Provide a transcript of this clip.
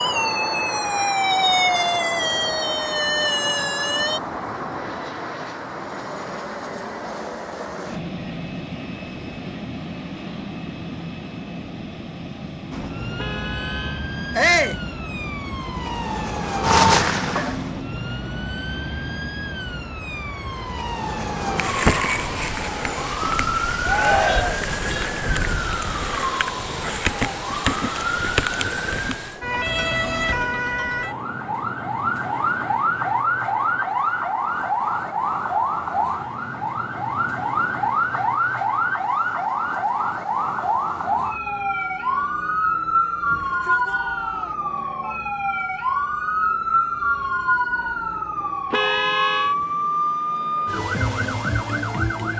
Hey!